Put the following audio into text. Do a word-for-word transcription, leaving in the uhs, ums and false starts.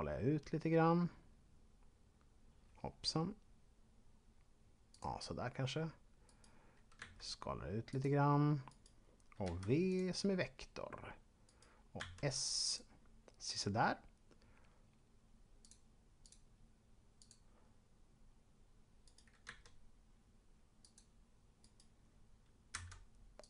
Håller jag ut lite grann. Hoppsan. Ja, så där kanske. Skalar ut lite grann. Och V som är vektor. Och S. Så där.